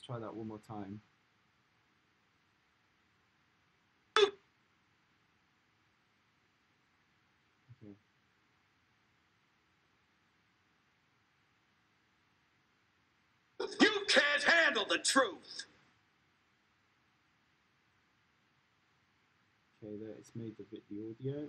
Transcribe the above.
Try that one more time. Okay. You can't handle the truth. Okay, there, it's made the audio.